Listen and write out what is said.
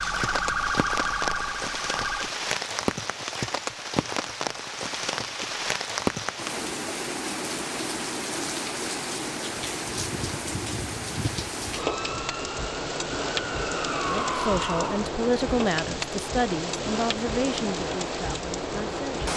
Social and political matters, the studies and observations of these travelers are essential.